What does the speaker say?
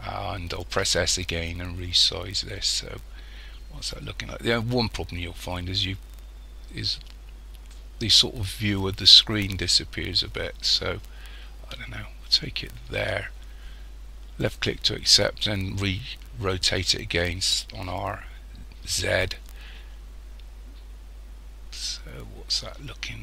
and I'll press S again and resize this. So what's that looking like? The one problem you'll find is the sort of view of the screen disappears a bit, so I don't know, we'll take it there, left click to accept and rotate it again on our Z. So what's that looking